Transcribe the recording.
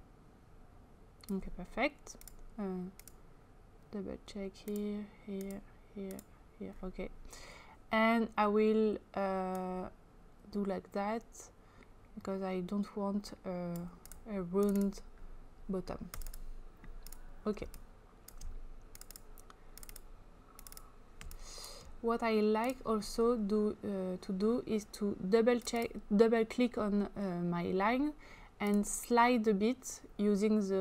Oké, perfect. Double check here, here, here, here. Okay, and I will do like that because I don't want a round bottom. Okay. What I like also to do is to double click on my line and slide a bit using the